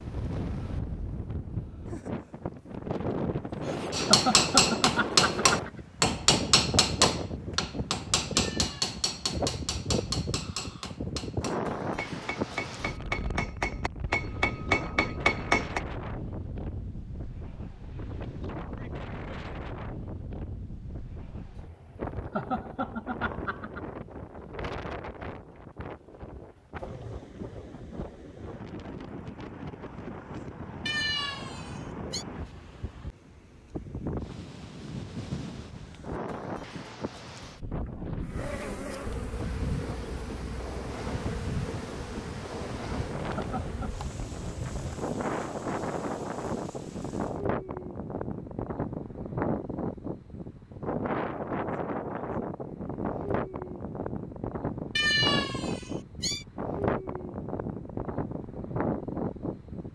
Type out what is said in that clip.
(no speech)